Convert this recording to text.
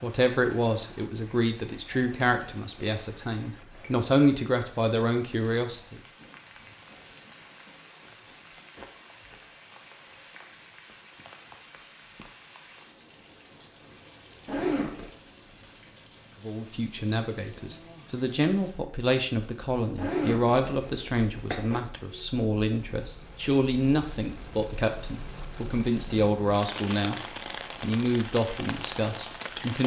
Whatever it was agreed that its true character must be ascertained, not only to gratify their own curiosity, of all future navigators. To the general population of the colony, the arrival of the stranger was a matter of small interest. Surely nothing, thought the captain, will convince the old rascal now, and he moved off in disgust, and